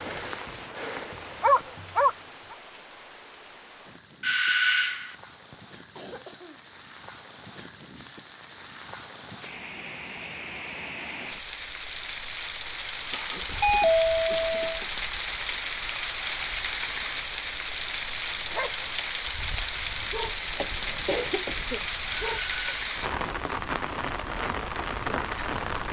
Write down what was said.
(no speech)